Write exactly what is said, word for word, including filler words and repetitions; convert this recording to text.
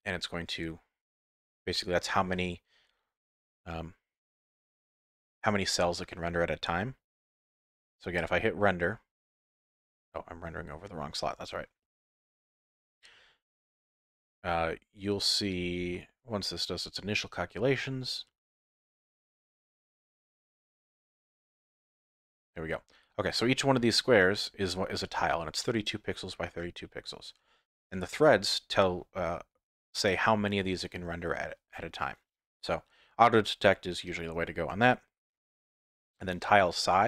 and it's going to basically that's how many um, how many cells it can render at a time. So again, if I hit render, oh, I'm rendering over the wrong slot. That's right. Uh, you'll see once this does its initial calculations. There we go. Okay, so each one of these squares is is a tile, and it's thirty-two pixels by thirty-two pixels. And the threads tell uh, say how many of these it can render at at a time. So auto detect is usually the way to go on that. And then tile size.